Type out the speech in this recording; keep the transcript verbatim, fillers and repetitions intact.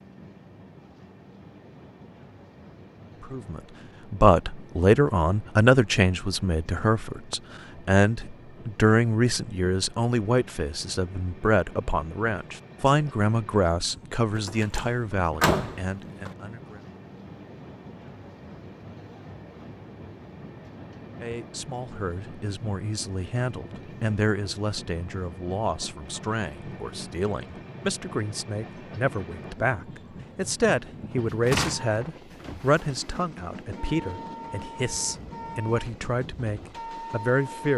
Improvement. But later on, another change was made to Herefords, and during recent years, only white faces have been bred upon the ranch. Fine grama grass covers the entire valley, and an underground. A small herd is more easily handled, and there is less danger of loss from straying or stealing. Mister Greensnake never winked back. Instead, he would raise his head, run his tongue out at Peter, and hiss in what he tried to make a very fierce